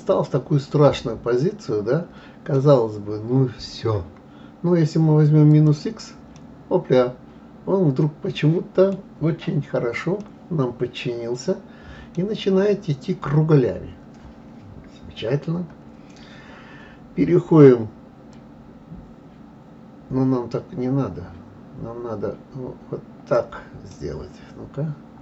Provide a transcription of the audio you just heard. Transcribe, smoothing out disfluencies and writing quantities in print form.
Стал в такую страшную позицию, да, казалось бы, ну все. Но если мы возьмем минус x, опля, он вдруг почему-то очень хорошо нам подчинился и начинает идти круглями. Замечательно. Переходим, но нам так не надо. Нам надо вот так сделать. Ну-ка.